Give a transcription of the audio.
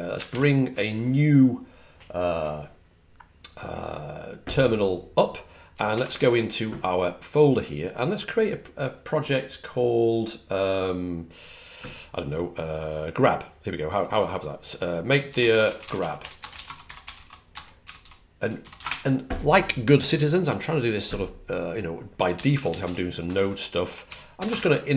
Let's bring a new terminal up, and let's go into our folder here, and let's create a project called I don't know, grab. Here we go. How's that? Make dear grab. And like good citizens, I'm trying to do this sort of you know, by default I'm doing some Node stuff. I'm just going to